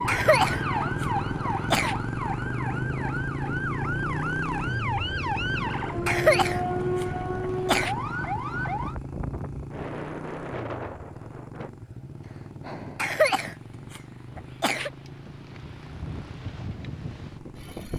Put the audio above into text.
(no speech)